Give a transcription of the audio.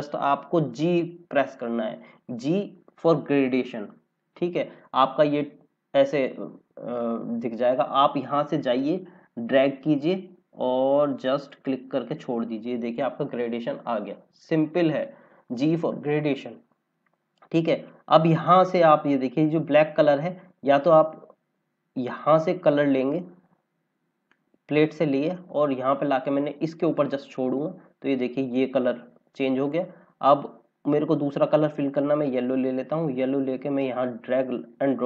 तो आपको जी प्रेस करना है, जी फॉर ग्रेडेशन, ठीक है। आपका ये ऐसे दिख जाएगा, आप यहाँ से जाइए, ड्रैग कीजिए और जस्ट क्लिक करके छोड़ दीजिए, देखिए आपका ग्रेडेशन आ गया। सिंपल है, जी फॉर ग्रेडेशन, ठीक है। अब यहाँ से आप ये देखिए जो ब्लैक कलर है, या तो आप यहाँ से कलर लेंगे, प्लेट से लिए और यहाँ पे लाके मैंने इसके ऊपर जस्ट छोड़ूंगा तो ये देखिए ये कलर चेंज हो गया। अब मेरे को दूसरा कलर फिल करना, मैं येलो ले लेता हूँ, येलो लेके मैं यहाँ ड्रैग एंड ड्रॉप